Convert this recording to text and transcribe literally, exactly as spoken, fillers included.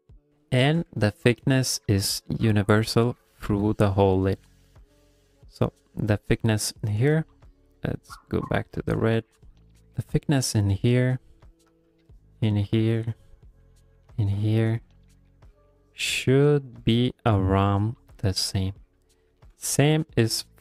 and the thickness is universal through the whole lid. So the thickness here, let's go back to the red. The thickness in here, in here, in here should be around the same. Same is